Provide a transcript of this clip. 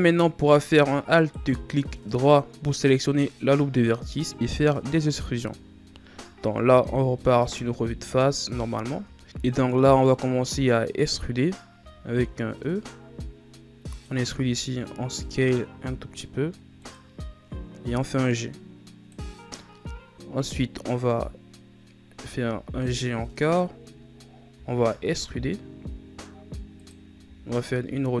Maintenant, on pourra faire un Alt, clic droit pour sélectionner la loupe de vertice et faire des extrusions. Donc là, on repart sur une revue de face normalement. Et donc là, on va commencer à extruder avec un E. On extrude ici, on scale un tout petit peu et on fait un G. Ensuite, on va faire un G en quart. On va extruder. On va faire une